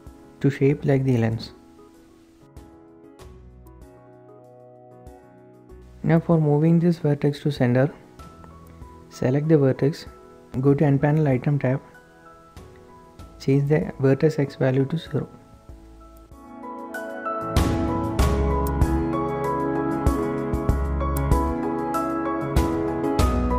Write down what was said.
to shape like the lens. Now for moving this vertex to center, select the vertex, go to End Panel Item tab, change the vertex X value to 0.